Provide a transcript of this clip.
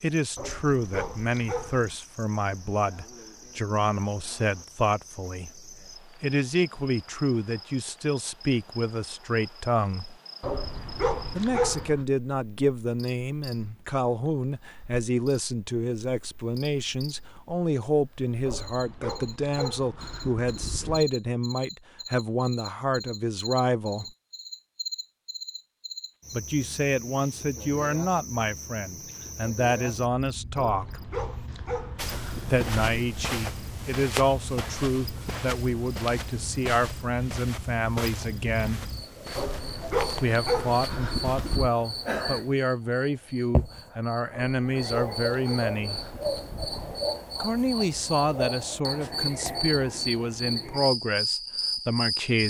"It is true that many thirst for my blood," Geronimo said thoughtfully. "It is equally true that you still speak with a straight tongue." The Mexican did not give the name, and Calhoun, as he listened to his explanations, only hoped in his heart that the damsel who had slighted him might have won the heart of his rival. "But you say at once that you are not my friend, and that is honest talk," said Naichi. "It is also true that we would like to see our friends and families again. We have fought and fought well, but we are very few, and our enemies are very many." Corneli saw that a sort of conspiracy was in progress. The Marchese